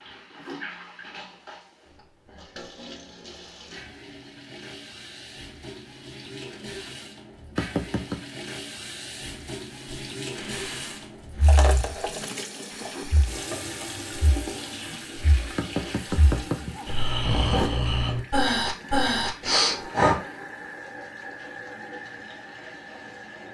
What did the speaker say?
(no speech)